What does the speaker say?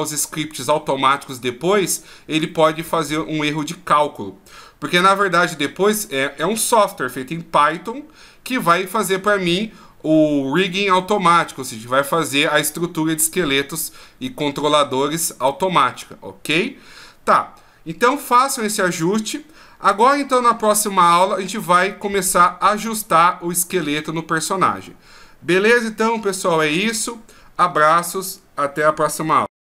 os scripts automáticos depois, ele pode fazer um erro de cálculo. Porque, na verdade, depois é um software feito em Python que vai fazer para mim o rigging automático, ou seja, vai fazer a estrutura de esqueletos e controladores automática, ok? Tá, então façam esse ajuste. Agora, então, na próxima aula, a gente vai começar a ajustar o esqueleto no personagem. Beleza? Então, pessoal, é isso. Abraços, até a próxima aula.